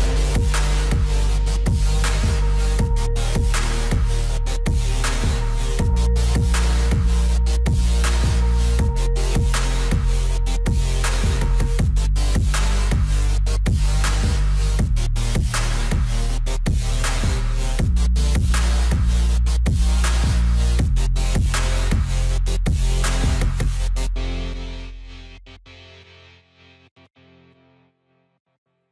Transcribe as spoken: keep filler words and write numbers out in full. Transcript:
(no speech)